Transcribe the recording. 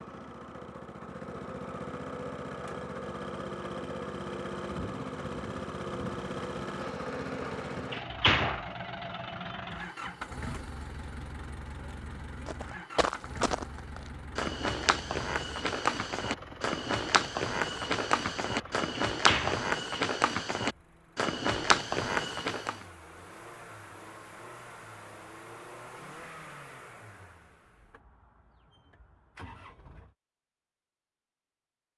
(no speech)